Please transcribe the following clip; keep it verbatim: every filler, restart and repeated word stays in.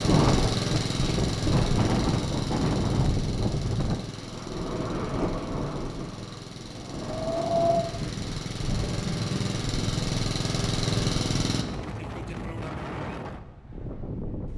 (no speech)